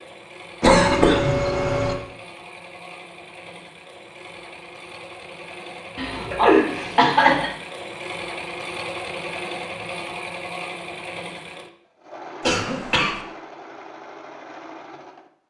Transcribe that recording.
(no speech)